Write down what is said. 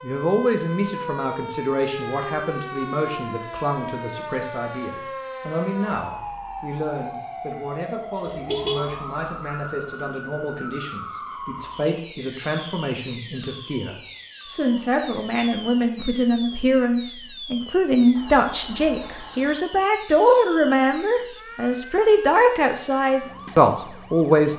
You have always omitted from our consideration what happened to the emotion that clung to the suppressed idea. And only now we learn that whatever quality this emotion might have manifested under normal conditions, its fate is a transformation into fear. Soon several men and women put in an appearance, including Dutch Jake. Here's a back door, remember? It's pretty dark outside. But always